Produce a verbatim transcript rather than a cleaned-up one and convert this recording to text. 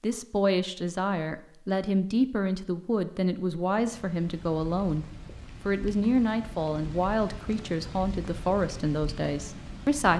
This boyish desire led him deeper into the wood than it was wise for him to go alone, for it was near nightfall and wild creatures haunted the forest in those days. Recite